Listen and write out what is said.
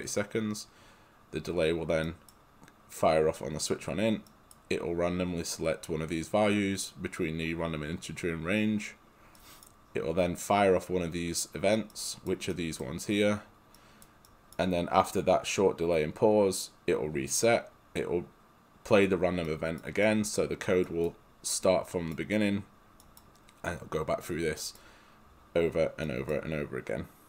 seconds. The delay will then fire off on the switch on int. It will randomly select one of these values between the random integer and range. It will then fire off one of these events, which are these ones here. And then after that short delay and pause, it will reset. It will play the random event again, so the code will start from the beginning, and it'll go back through this over and over and over again.